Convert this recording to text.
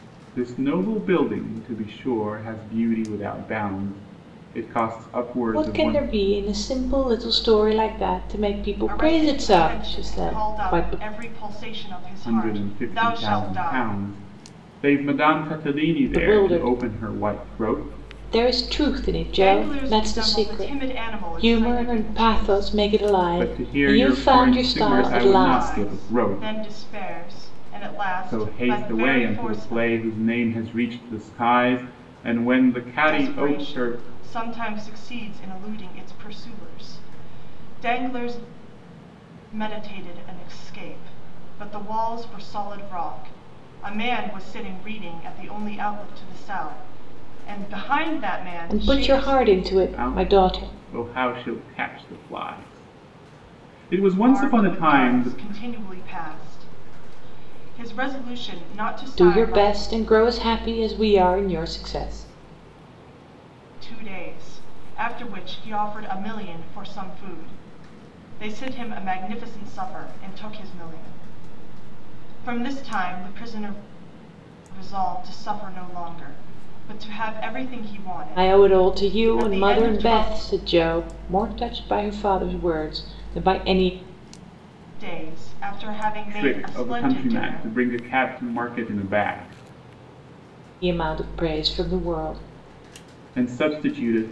This noble building, to be sure, has beauty without bounds. It costs upwards of... What can there be in a simple little story like that to make people praise it so? She said, quite £150,000. They've Madame Catalini there to open her white throat. There is truth in it, Joe. That's the secret. Humor and pathos make it alive. But to hear and you've found your style at last. Then despairs, and at last, so haste away unto the play whose name has reached the skies, and when the catty oats her sometimes succeeds in eluding its pursuers. Danglars meditated an escape, but the walls were solid rock. A man was sitting reading at the only outlet to the cell. And behind that man... And put your heart into it, my daughter. Oh, how she'll catch the flies. It was once upon a time that... continually passed. His resolution not to... Do your best and grow as happy as we are in your success. 2 days, after which he offered $1 million for some food. They sent him a magnificent supper and took his $1 million. From this time, the prisoner resolved to suffer no longer, but to have everything he wanted. I owe it all to you and Mother and Beth, said Joe, more touched by her father's words than by any days, after having made a splendid dinner, to bring a cat to market in a bag. The amount of praise from the world. And substituted